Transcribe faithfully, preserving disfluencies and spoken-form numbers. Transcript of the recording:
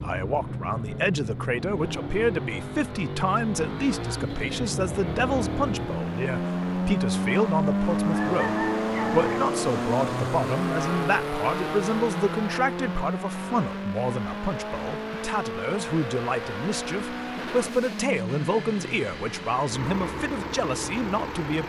I walked round the edge of the crater, which appeared to be fifty times at least as capacious as the Devil's Punch Bowl near Petersfield on the Portsmouth Road, but not so broad at the bottom, as in that part it resembles the contracted part of a funnel more than a punch bowl. Tattlers, who delight in mischief, whispered a tale in Vulcan's ear, which roused in him a fit of jealousy not to be